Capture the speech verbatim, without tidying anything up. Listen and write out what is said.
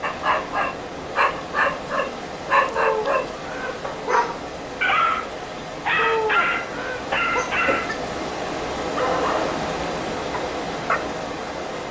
(no speech)